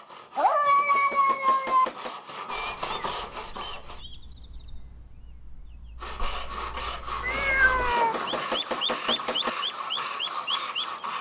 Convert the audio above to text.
(no speech)